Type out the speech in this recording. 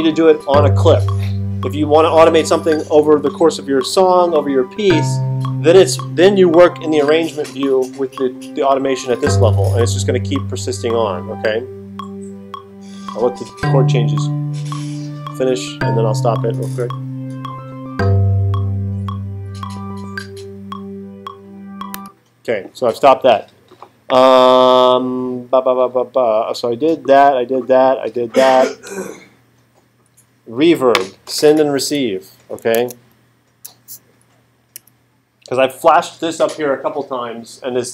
to do it on a clip. If you want to automate something over the course of your song, over your piece, then you work in the arrangement view with the automation at this level, and it's just going to keep persisting on, okay? I'll let the chord changes finish, and then I'll stop it real quick. Okay, so I've stopped that. So I did that, I did that, I did that. Reverb, send and receive, okay? Because I've flashed this up here a couple times, and